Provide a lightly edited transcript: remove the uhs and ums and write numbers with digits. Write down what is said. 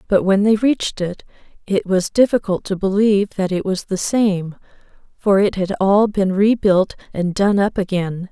But when they reached it, it was difficult to believe that it was the same, for it had all been rebuilt and done up again,